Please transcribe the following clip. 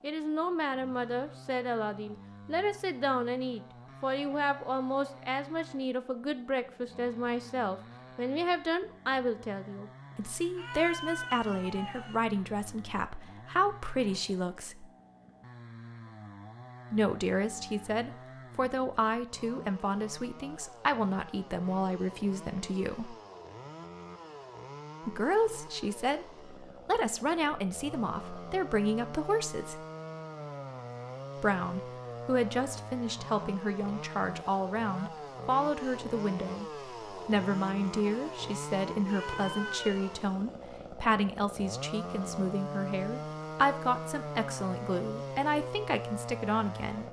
"It is no matter, mother," said Aladdin. "Let us sit down and eat, for you have almost as much need of a good breakfast as myself. When we have done, I will tell you." And see, there's Miss Adelaide in her riding dress and cap. How pretty she looks. "No, dearest," he said, "for though I, too, am fond of sweet things, I will not eat them while I refuse them to you." "Girls," she said, "let us run out and see them off. They're bringing up the horses." Brown, who had just finished helping her young charge all round, followed her to the window. "Never mind, dear," she said in her pleasant, cheery tone, patting Elsie's cheek and smoothing her hair. "I've got some excellent glue, and I think I can stick it on again.